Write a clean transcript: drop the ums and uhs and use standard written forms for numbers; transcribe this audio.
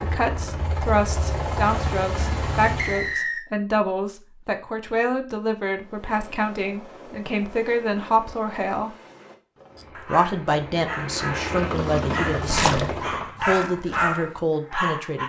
cuts, thrusts, downstrokes, backstrokes, and doubles that Corchuelo delivered were past counting, and came thicker than hops or hail. Rotted by dampness and shrunken by the heat of the summer, told that the outer cold penetrated